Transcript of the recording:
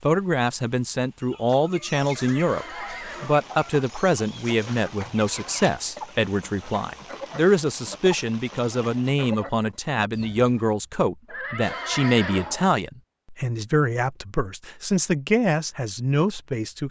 Photographs have been sent through all the channels in Europe, but up to the present we have met with no success, Edwards replied. There is a suspicion because of a name upon a tab in the young girl's coat that she may be Italian. And is very apt to burst, since the gas has no space to